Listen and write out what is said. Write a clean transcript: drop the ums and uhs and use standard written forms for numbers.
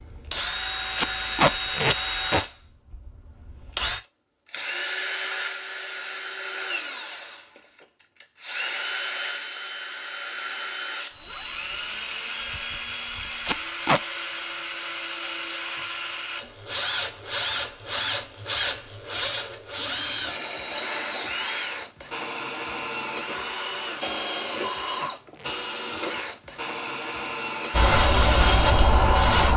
(no speech)